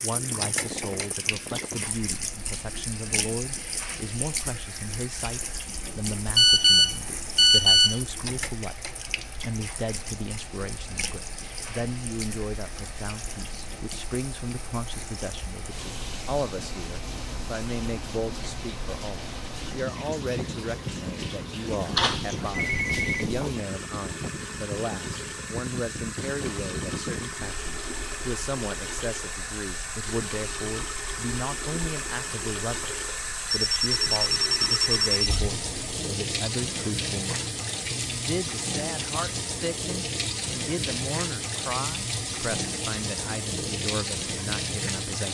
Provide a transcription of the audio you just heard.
One righteous soul that reflects the beauty and perfections of the Lord is more precious in His sight than the mass of humanity that has no spiritual life and is dead to the inspiration of grace. Then you enjoy that profound peace which springs from the conscious possession of the truth. All of us here, if I may make bold to speak for all, we are all ready to recognize that you are, at bottom, a young man of honor, but alas, one who has been carried away by certain passions to a somewhat excessive degree. It would therefore be not only an act of irreverence, but of sheer folly to disobey the voice of His ever-truthful mind. Did the sad heart thicken? Did the mourners cry? Pressed to find that Ivan Fedorovitch had not given up his